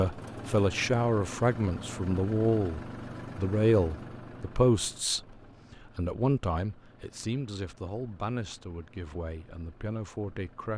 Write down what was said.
fell a shower of fragments from the wall, the rail, the posts, and at one time it seemed as if the whole banister would give way and the pianoforte crashed